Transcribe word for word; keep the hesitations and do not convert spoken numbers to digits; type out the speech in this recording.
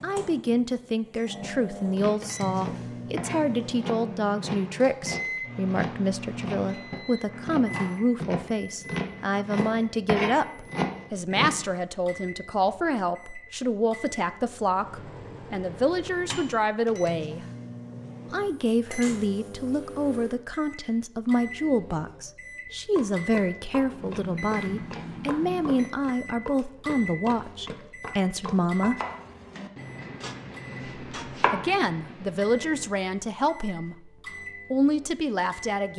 I begin to think there's truth in the old saw. It's hard to teach old dogs new tricks, remarked Mister Travilla, with a comically rueful face. I've a mind to give it up. His master had told him to call for help should a wolf attack the flock, and the villagers would drive it away. I gave her leave to look over the contents of my jewel box. She is a very careful little body, and Mammy and I are both on the watch, answered Mama. Again, the villagers ran to help him, only to be laughed at again.